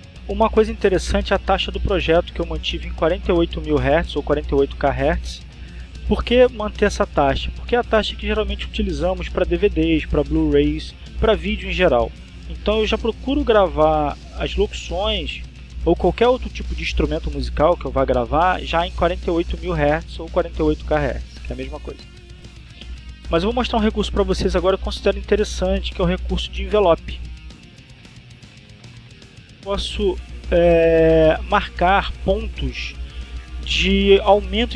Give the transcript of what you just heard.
Uma coisa interessante é a taxa do projeto, que eu mantive em 48.000 Hz ou 48K Hz. Por que manter essa taxa? Porque é a taxa que geralmente utilizamos para DVDs, para Blu-rays, para vídeo em geral. Então eu já procuro gravar as locuções ou qualquer outro tipo de instrumento musical que eu vá gravar já em 48.000 Hz ou 48K Hz, que é a mesma coisa. Mas eu vou mostrar um recurso para vocês agora que eu considero interessante, que é o recurso de envelope. Posso marcar pontos de aumento